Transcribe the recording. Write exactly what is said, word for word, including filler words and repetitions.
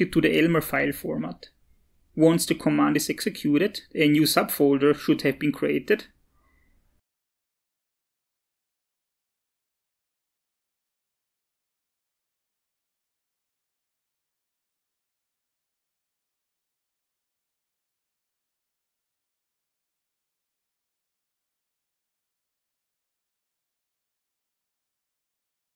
to the Elmer file format. Once the command is executed, a new subfolder should have been created.